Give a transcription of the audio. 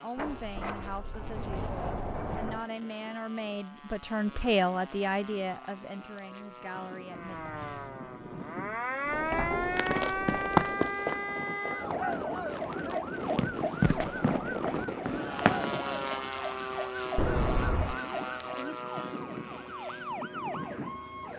All in vain, the house was as usual, and not a man or maid but turned pale at the idea of entering the gallery at midnight.